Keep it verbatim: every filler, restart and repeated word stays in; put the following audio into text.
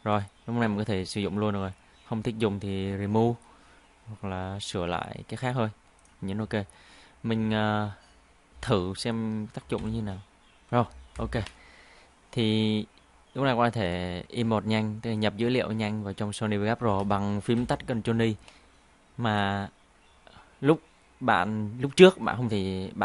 Rồi, lúc này mình có thể sử dụng luôn rồi. Không thích dùng thì remove hoặc là sửa lại cái khác thôi. Nhấn ok. Mình uh, thử xem tác dụng như nào. Rồi, ok. Thì lúc này qua có thể import nhanh, tức là nhập dữ liệu nhanh vào trong Sony Vegas Pro bằng phím tắt Ctrl Ni. Mà lúc bạn lúc trước bạn không thể